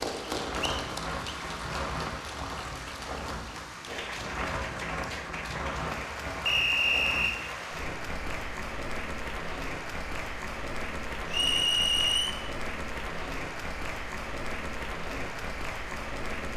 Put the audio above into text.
(no speech)